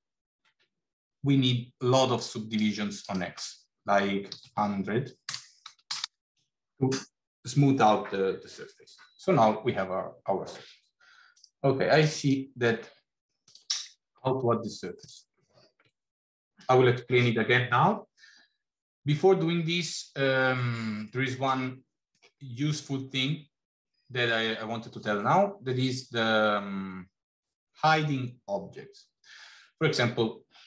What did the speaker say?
we need a lot of subdivisions on X, like 100, to smooth out the surface. So now we have our surface. Okay, I see that how to add the surface. I will explain it again now. Before doing this, there is one useful thing that I wanted to tell now, that is the hiding objects. For example,